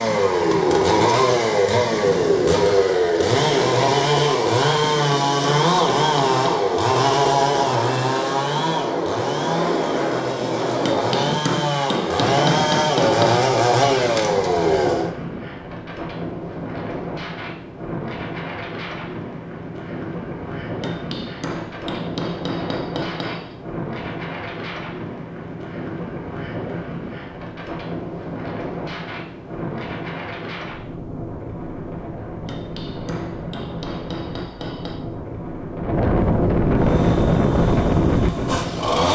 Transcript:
(no speech)